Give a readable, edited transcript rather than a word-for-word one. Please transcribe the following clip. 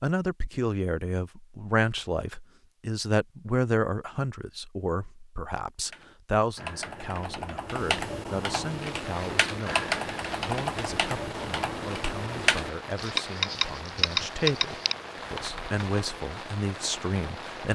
Another peculiarity of ranch life is that where there are hundreds or perhaps thousands of cows in a herd, not a single cow is milked, nor is a cup of milk or a pound of butter ever seen upon a ranch table. And wasteful in the extreme,